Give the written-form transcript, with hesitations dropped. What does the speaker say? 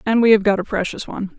And we have got a precious one.